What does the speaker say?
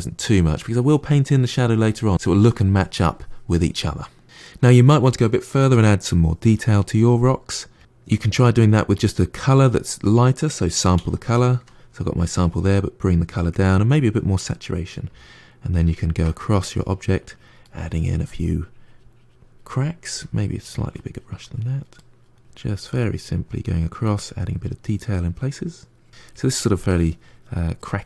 isn't too much, because I will paint in the shadow later on, so it will look and match up with each other. Now you might want to go a bit further and add some more detail to your rocks. You can try doing that with just a colour that's lighter, so sample the colour. So I've got my sample there, but bring the colour down and maybe a bit more saturation. And then you can go across your object, adding in a few cracks, maybe a slightly bigger brush than that. Just very simply going across, adding a bit of detail in places. So this is sort of fairly cracky